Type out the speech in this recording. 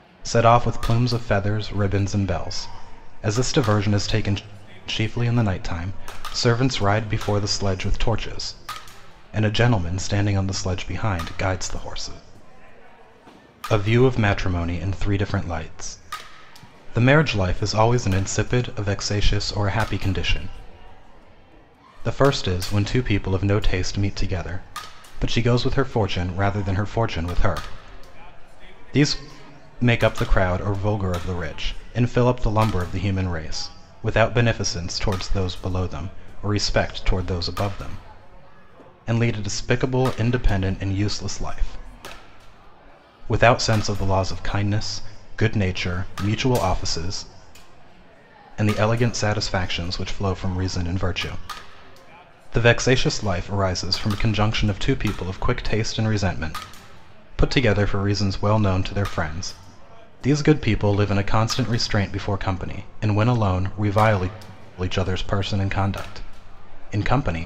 set off with plumes of feathers, ribbons, and bells. As this diversion is taken chiefly in the night time, servants ride before the sledge with torches, and a gentleman, standing on the sledge behind, guides the horses. A view of matrimony in 3 different lights. The marriage life is always an insipid, a vexatious, or a happy condition. The first is, when 2 people of no taste meet together, but she goes with her fortune rather than her fortune with her. These make up the crowd or vulgar of the rich, and fill up the lumber of the human race, without beneficence towards those below them, or respect toward those above them, and lead a despicable, independent, and useless life, without sense of the laws of kindness, good nature, mutual offices, and the elegant satisfactions which flow from reason and virtue. The vexatious life arises from a conjunction of 2 people of quick taste and resentment, put together for reasons well known to their friends. These good people live in a constant restraint before company, and when alone, revile each other's person and conduct. In company,